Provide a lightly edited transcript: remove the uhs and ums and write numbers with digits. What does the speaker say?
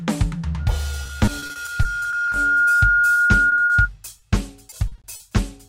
(no speech)